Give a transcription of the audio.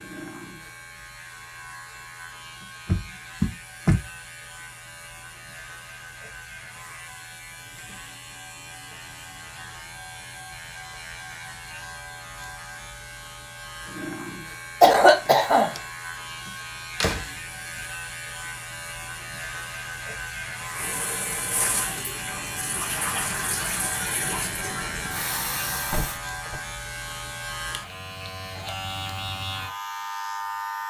(no speech)